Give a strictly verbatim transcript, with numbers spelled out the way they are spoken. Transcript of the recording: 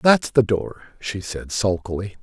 "That's the door," she said sulkily.